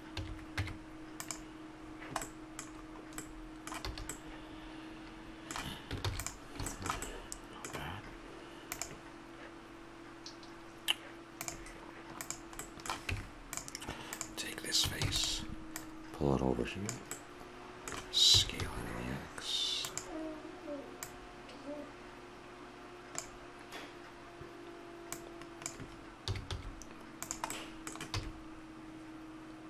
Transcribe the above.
Take this face, pull it over here, scale in the X.